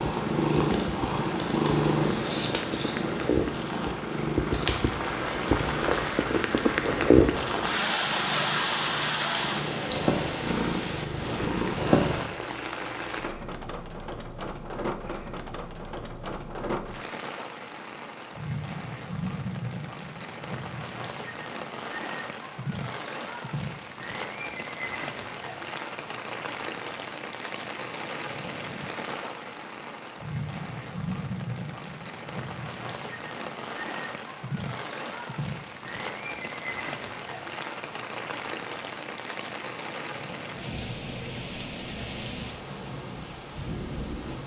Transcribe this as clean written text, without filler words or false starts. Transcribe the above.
(no speech)